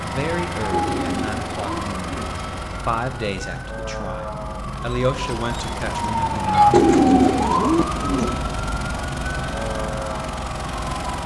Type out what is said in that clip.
Very early at 9 o'clock in the morning, 5 days after the trial, Alyosha went to Katerina Ivanovna.